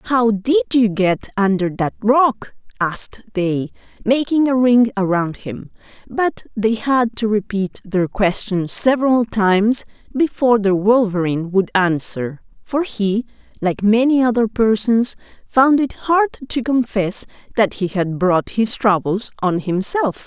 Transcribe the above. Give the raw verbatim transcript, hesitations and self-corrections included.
"How did you get under that rock?" asked they, making a ring around him. But they had to repeat their question several times before the Wolverine would answer, for he, like many other persons, found it hard to confess that he had brought his troubles on himself.